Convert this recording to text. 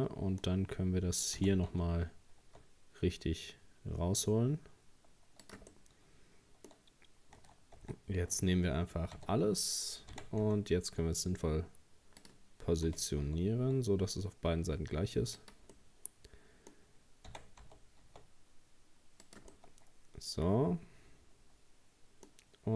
Und dann können wir das hier nochmal richtig rausholen. Jetzt nehmen wir einfach alles und jetzt können wir es sinnvoll positionieren, so dass es auf beiden Seiten gleich ist. So.